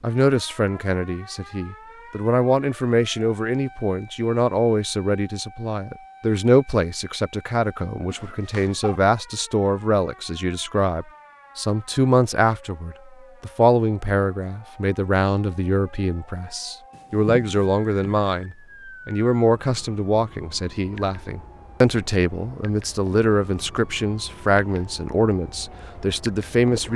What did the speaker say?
"I've noticed, friend Kennedy," said he, "that when I want information over any point, you are not always so ready to supply it. There is no place except a catacomb which would contain so vast a store of relics as you describe." Some 2 months afterward, the following paragraph made the round of the European press. "Your legs are longer than mine, and you are more accustomed to walking," said he, laughing. Center table, amidst a litter of inscriptions, fragments, and ornaments, there stood the famous